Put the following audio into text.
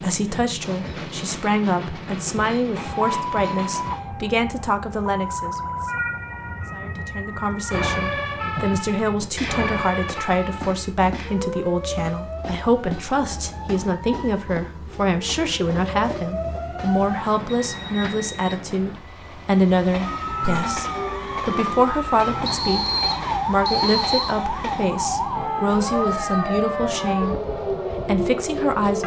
As he touched her, she sprang up and, smiling with forced brightness, began to talk of the Lennoxes with desire to turn the conversation. That Mr. Hale was too tender-hearted to try to force her back into the old channel. I hope and trust he is not thinking of her, for I am sure she would not have him. A more helpless, nerveless attitude, and another, yes. But before her father could speak, Margaret lifted up her face, rosy with some beautiful shame, and fixing her eyes